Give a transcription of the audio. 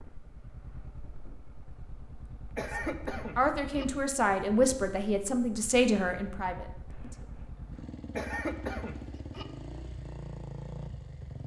Arthur came to her side and whispered that he had something to say to her in private.